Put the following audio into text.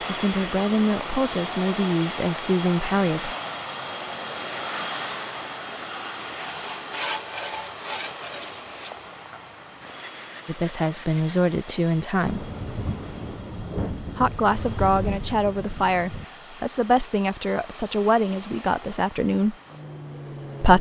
A simple bread and milk poultice may be used as soothing palliative. This has been resorted to in time. Hot glass of grog and a chat over the fire. That's the best thing after such a wedding as we got this afternoon.